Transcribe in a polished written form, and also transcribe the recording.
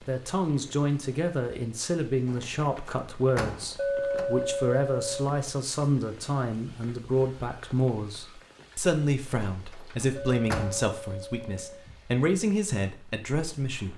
Their tongues join together in syllabing the sharp-cut words, which forever slice asunder time and the broad-backed moors. Suddenly frowned, as if blaming himself for his weakness, and raising his head, addressed Michoud.